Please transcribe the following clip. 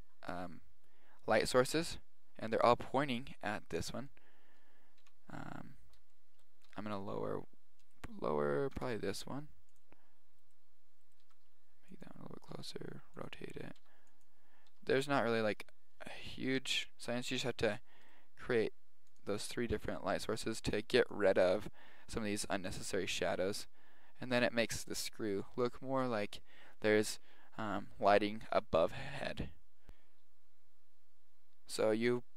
light sources, and they're all pointing at this one. I'm gonna lower probably this one. Make that one a little bit closer. Rotate it. There's not really like a huge science. You just have to create those 3 different light sources to get rid of some of these unnecessary shadows, and then it makes the screw look more like there's lighting above head. So you